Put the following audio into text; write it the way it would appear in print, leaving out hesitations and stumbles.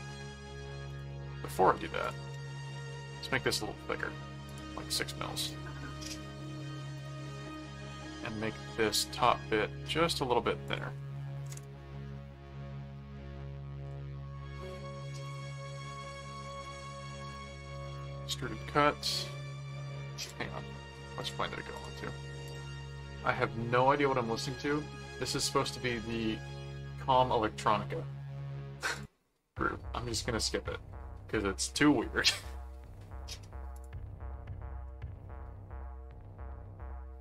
Before I do that, let's make this a little thicker, like 6 mils. And make this top bit just a little bit thinner. Extruded cut. Hang on. Which plane did it go on to? I have no idea what I'm listening to. This is supposed to be the Calm Electronica group. I'm just gonna skip it because it's too weird.